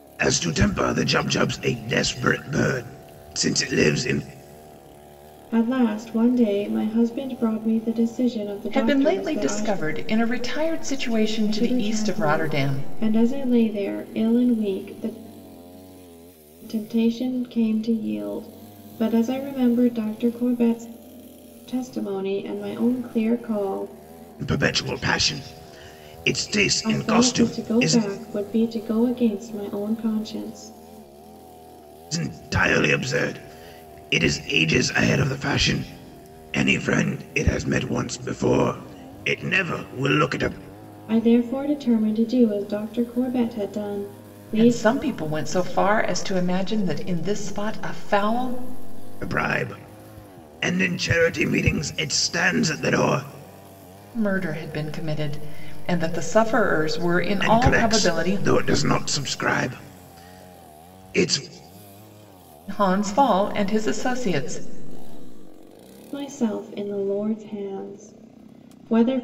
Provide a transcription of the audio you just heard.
As to temper, the Jubjub's a desperate bird, since it lives in... At last, one day, my husband brought me the decision of the doctors. Had been lately discovered in a retired situation to the east of Rotterdam. And as I lay there, ill and weak, the temptation came to yield. But as I remembered Dr. Corbet's testimony and my own clear call, perpetual passion, its taste in costume to go back would be to go against my own conscience. It's entirely absurd. It is ages ahead of the fashion. Any friend it has met once before, it never will look at him. I therefore determined to do as Dr. Corbet had done. And some people went so far as to imagine that in this spot a bribe. And in charity meetings it stands at the door. Murder had been committed, and that the sufferers were in all probability... though it does not subscribe. It's... Hans Pfaall and his associates. Myself in the Lord's hands. Whether